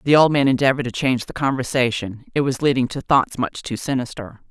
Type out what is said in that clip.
The old man endeavored to change the conversation. It was leading to thoughts much too sinister.